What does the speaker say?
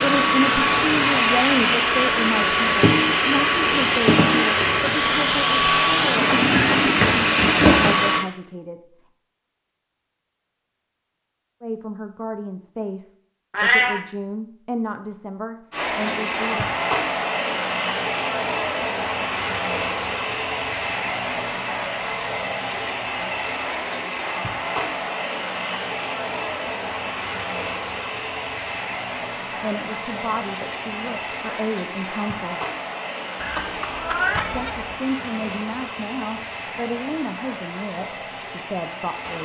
In a peculiar way that they might people, not because they appear, but because they are so. Margaret hesitated, away from her guardian's face. If it were June and not December, and it was and it was to Bobby that she looked for aid and counsel. Dr. Spencer may be nice now, but he ain't a husband yet, she said thoughtfully.